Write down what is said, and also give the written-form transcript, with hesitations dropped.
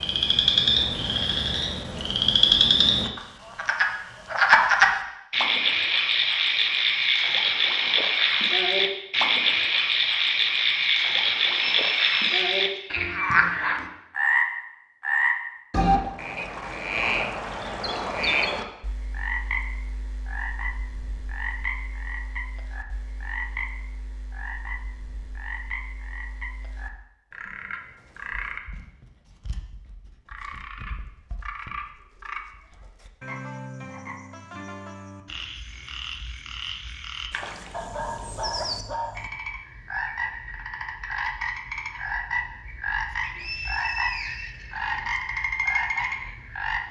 (no speech)